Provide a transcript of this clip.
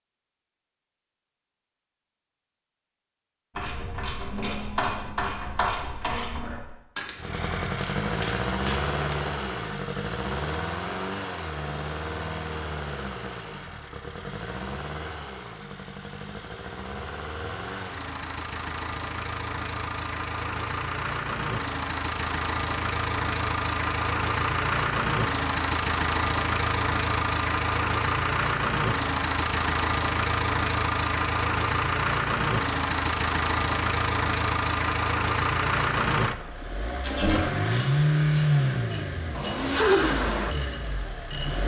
(no speech)